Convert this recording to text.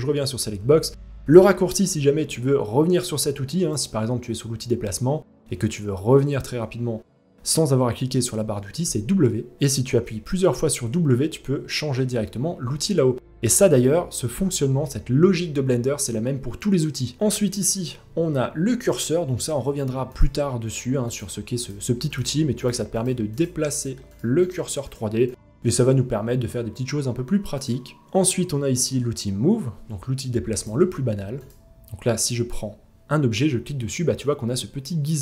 Je reviens sur Selectbox. Le raccourci, si jamais tu veux revenir sur cet outil, si par exemple tu es sur l'outil déplacement et que tu veux revenir très rapidement sans avoir à cliquer sur la barre d'outils, c'est W. Et si tu appuies plusieurs fois sur W, tu peux changer directement l'outil là-haut. Et ça d'ailleurs, ce fonctionnement, cette logique de Blender, c'est la même pour tous les outils. Ensuite ici, on a le curseur, donc ça on reviendra plus tard dessus, sur ce qu'est ce petit outil, mais tu vois que ça te permet de déplacer le curseur 3D, et ça va nous permettre de faire des petites choses un peu plus pratiques. Ensuite, on a ici l'outil Move, donc l'outil de déplacement le plus banal. Donc là, si je prends un objet, je clique dessus, tu vois qu'on a ce petit gizmo